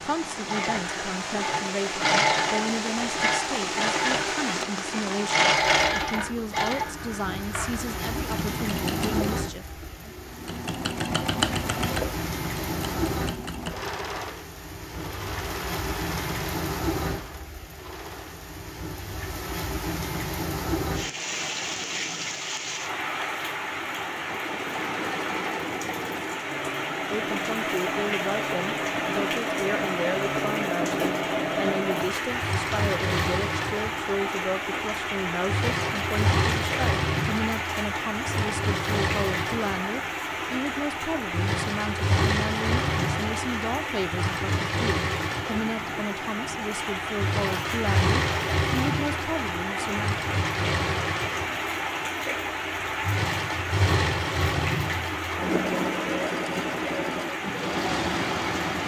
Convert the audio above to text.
constantly bent upon self-preservation, though in a domestic state it is full of cunning and dissimulation. It conceals all its designs, seizes every opportunity of doing mischief.